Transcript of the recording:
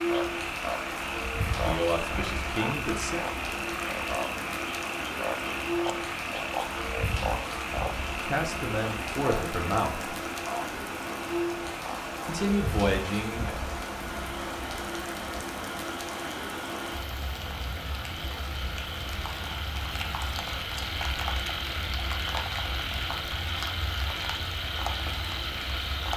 More auspicious king could sit. Cast the men forth at their mouth. Continued voyaging.